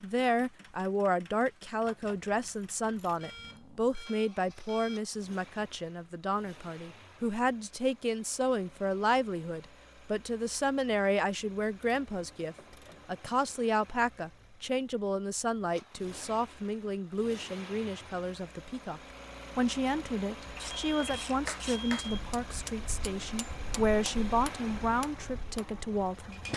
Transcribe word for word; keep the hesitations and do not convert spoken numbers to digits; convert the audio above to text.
There, I wore a dark calico dress and sunbonnet, both made by poor Missus McCutcheon of the Donner Party, who had to take in sewing for a livelihood, but to the seminary I should wear Grandpa's gift, a costly alpaca, changeable in the sunlight to soft mingling bluish and greenish colors of the peacock. When she entered it, she was at once driven to the Park Street station, where she bought a round-trip ticket to Waltham.